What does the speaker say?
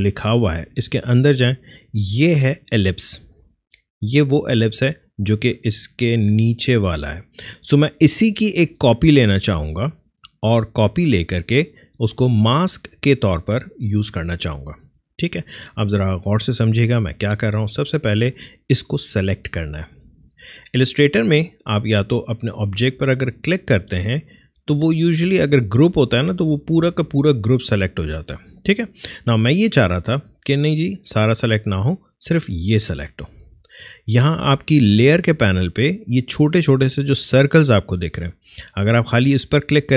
लिखा हुआ है इसके अंदर जाएं, ये है एलिप्स, ये वो एलिप्स है जो कि इसके नीचे वाला है। सो मैं इसी की एक कॉपी लेना चाहूँगा और कॉपी लेकर के उसको मास्क के तौर पर यूज़ करना चाहूँगा। ठीक है, अब ज़रा गौर से समझिएगा मैं क्या कर रहा हूँ। सबसे पहले इसको सेलेक्ट करना है। इलस्ट्रेटर में आप या तो अपने ऑब्जेक्ट पर अगर क्लिक करते हैं तो वो यूजुअली अगर ग्रुप होता है ना तो वो पूरा का पूरा ग्रुप सेलेक्ट हो जाता है। ठीक है ना, मैं ये चाह रहा था कि नहीं जी सारा सेलेक्ट ना हो, सिर्फ ये सेलेक्ट हो। यहाँ आपकी लेयर के पैनल पे ये छोटे छोटे से जो सर्कल्स आपको दिख रहे हैं, अगर आप खाली इस पर क्लिक